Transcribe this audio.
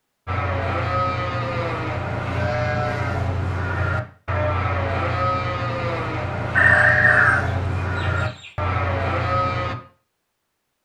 (no speech)